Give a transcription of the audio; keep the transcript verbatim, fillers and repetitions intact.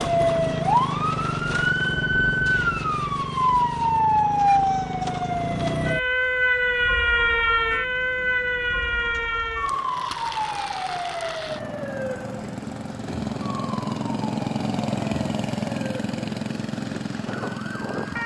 (no speech)